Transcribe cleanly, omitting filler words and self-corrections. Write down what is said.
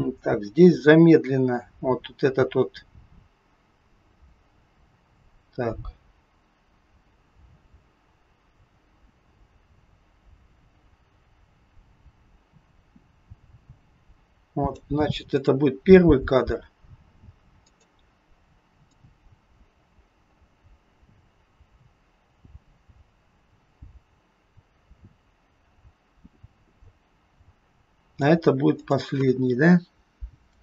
Так, здесь замедленно. Вот тут этот вот. Так. Вот, значит, это будет первый кадр. А это будет последний, да?